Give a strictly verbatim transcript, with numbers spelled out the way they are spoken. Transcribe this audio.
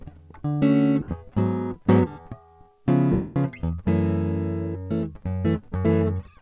(no speech)